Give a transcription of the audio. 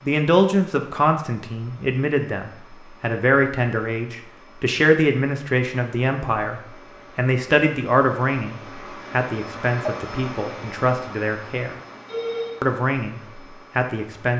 The indulgence of Constantine admitted them, at a very tender age, to share the administration of the empire, and they studied the art of reigning at the expense of the people entrusted to their care.